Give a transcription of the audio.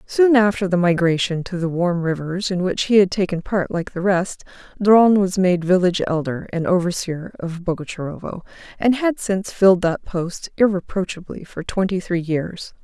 Soon after the migration to the warm rivers, in which he had taken part like the rest, Dron was made village elder and overseer of Bogucharovo, and had since filled that post irreproachably for 23 years.